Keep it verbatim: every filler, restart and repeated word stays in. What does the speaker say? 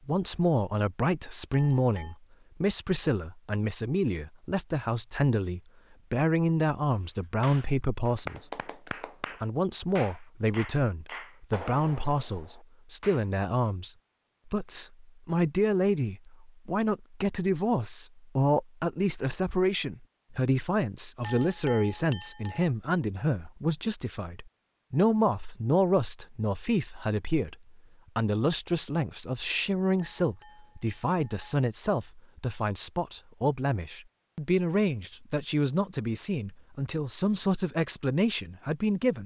Once more on a bright spring morning, Miss Priscilla and Miss Amelia left the house tenderly, bearing in their arms the brown paper parcels. And once more they returned, the brown parcels still in their arms. "But, my dear lady, why not get a divorce, or at least a separation?" Her defiance of the literary sense in him and in her was justified. No moth, nor rust, nor thief had appeared, and the lustrous lengths of shimmering silk defied the sun itself to find spot or blemish. It had been arranged that she was not to be seen until some sort of explanation had been given.